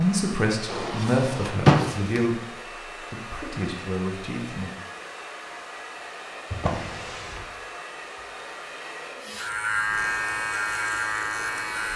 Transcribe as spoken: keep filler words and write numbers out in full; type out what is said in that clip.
unsuppressed mirth of hers revealed the prettiest row of teeth.